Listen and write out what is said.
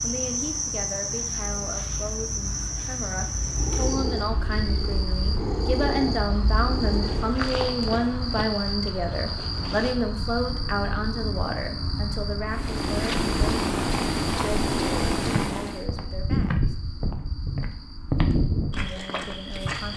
And they had heaped together a big pile of clothes and ephemera, poems and all kinds of greenery. Gibbet and Thumb found them tumbling one by one together, letting them float out onto the water until the raft was there and measures with their bags.